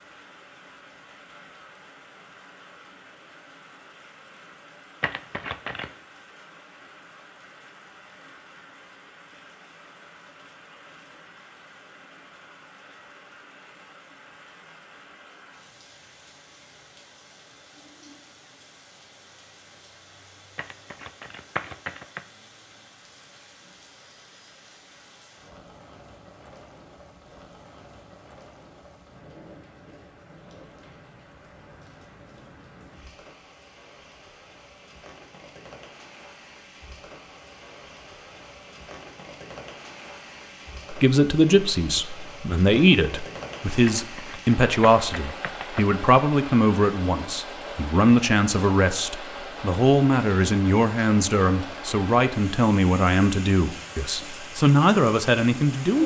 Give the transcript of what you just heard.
gives it to the gypsies, and they eat it. With his impetuosity, he would probably come over at once and run the chance of arrest. The whole matter is in your hands, Durham, so write and tell me what I am to do. Yes. So neither of us had anything to do